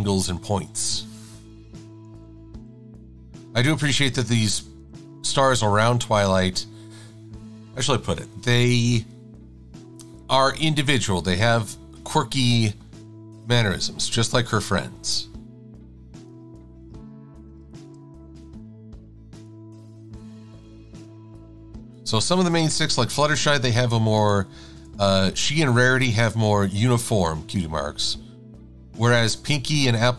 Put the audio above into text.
angles and points. I do appreciate that these stars around Twilight, how shall I put it? They are individual. They have quirky mannerisms, just like her friends. So some of the main six, like Fluttershy, they have a more, she and Rarity have more uniform cutie marks. Whereas Pinkie and